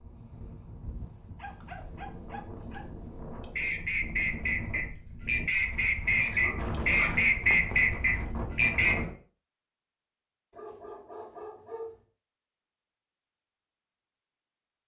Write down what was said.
(no speech)